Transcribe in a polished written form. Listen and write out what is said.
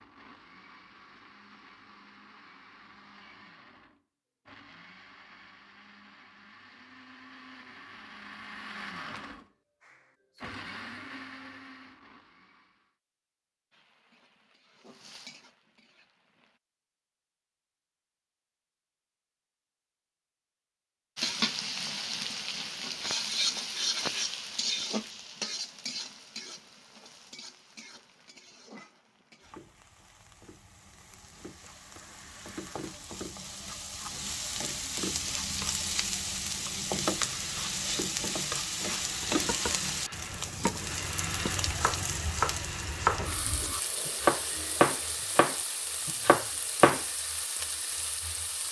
(no speech)